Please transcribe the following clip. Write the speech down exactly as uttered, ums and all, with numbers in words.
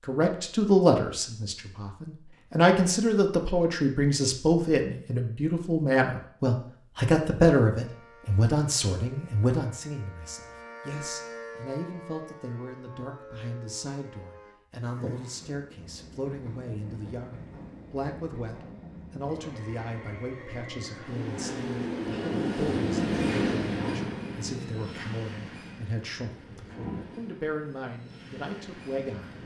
correct to the letter, said Mister Boffin, and I consider that the poetry brings us both in in a beautiful manner. Well, I got the better of it, and went on sorting, and went on singing to myself. Yes, and I even felt that they were in the dark behind the side door, and on the little staircase, floating away into the yard, black with wet, and altered to the eye by white patches of green and sleep, and buildings that looked as if they were cowering and had shrunk with the cold. To bear in mind that I took Wagon